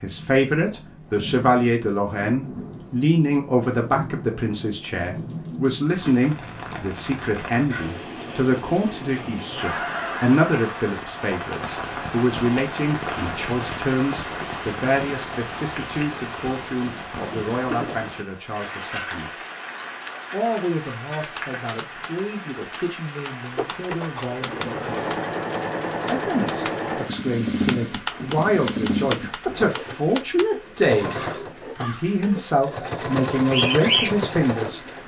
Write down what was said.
His favourite, the Chevalier de Lorraine, leaning over the back of the prince's chair, was listening, with secret envy, to the Comte de Guiche, another of Philip's favourites, who was relating, in choice terms, the various vicissitudes of fortune of the royal adventurer Charles II. Or we have been asked about it through the teaching me further Heavens! Exclaimed Philip, wild with joy. What a fortunate day! And he himself, making a rake of his fingers,